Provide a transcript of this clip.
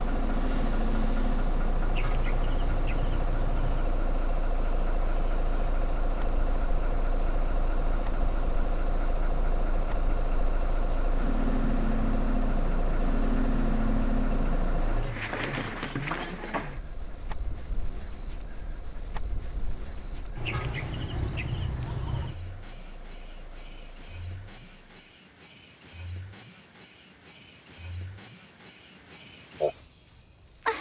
(no speech)